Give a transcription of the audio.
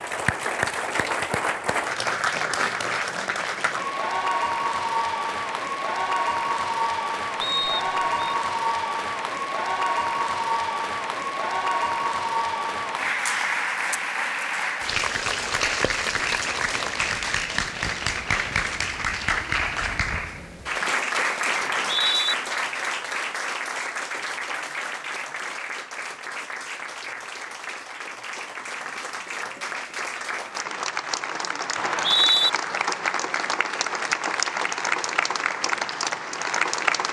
(no speech)